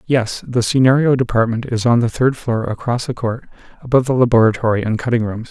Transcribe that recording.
Yes, the scenario department is on the 3rd floor across the court, above the laboratory and cutting rooms.